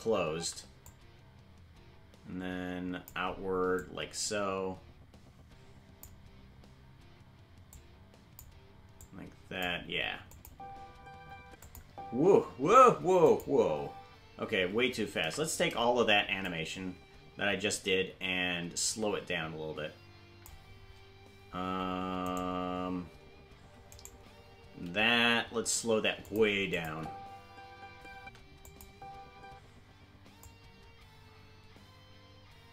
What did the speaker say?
closed. And then outward like so. Like that, yeah. Whoa, whoa, whoa, whoa. Okay, way too fast. Let's take all of that animation that I just did and slow it down a little bit. Let's slow that way down.